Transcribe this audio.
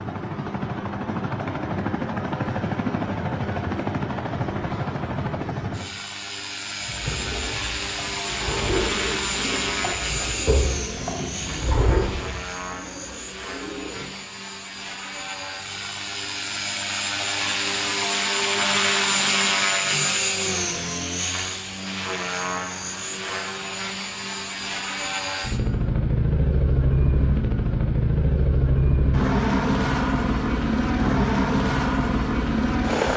(no speech)